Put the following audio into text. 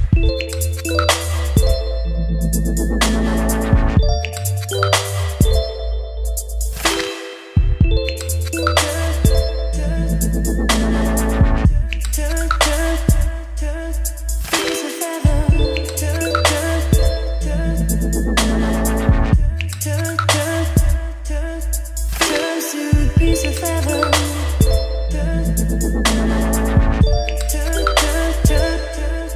(no speech)